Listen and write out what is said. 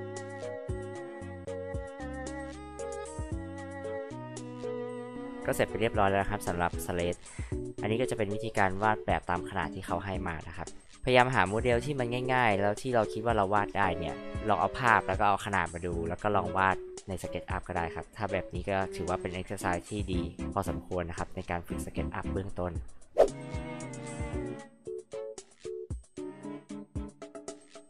ก็เสร็จไปเรียบร้อยแล้วครับสำหรับสเลดอันนี้ก็จะเป็นวิธีการวาดแบบตามขนาดที่เขาให้มานะครับพยายามหาโมเดลที่มันง่ายๆแล้วที่เราคิดว่าเราวาดได้เนี่ยลองเอาภาพแล้วก็เอาขนาดมาดูแล้วก็ลองวาดใน SketchUp ก็ได้ครับถ้าแบบนี้ก็ถือว่าเป็น exercise ที่ดีพอสมควรนะครับในการฝึก SketchUp เบื้องต้น